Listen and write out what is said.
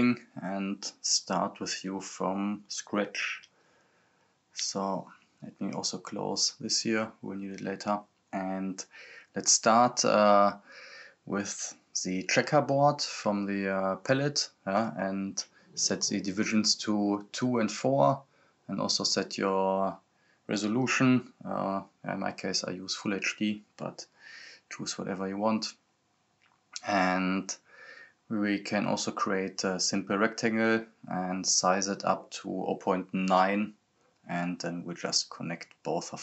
and start with you from scratch. So let me also close this here, we'll need it later. And let's start with the checkerboard from the palette, and set the divisions to 2 and 4, and also set your resolution. In my case I use Full HD, but choose whatever you want. And we can also create a simple rectangle and size it up to 0.9, and then we'll just connect both of